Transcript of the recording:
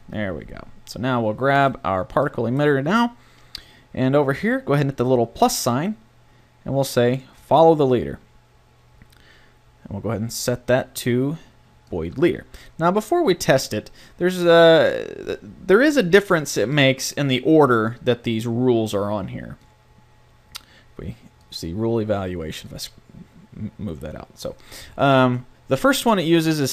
There we go. So now we'll grab our particle emitter now. And over here, go ahead and hit the little plus sign. And we'll say, follow the leader. And we'll go ahead and set that to void leader. Now before we test it, there is a difference it makes in the order that these rules are on here. We see rule evaluation. Let's move that out. So the first one it uses is